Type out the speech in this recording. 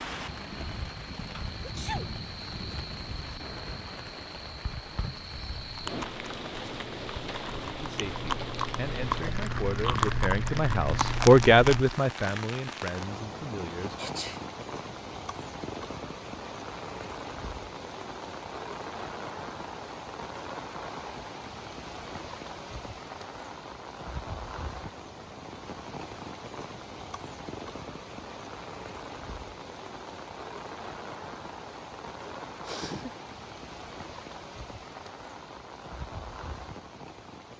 Safety, and entering my quarter and repairing to my house, foregathered with my family and friends and familiars.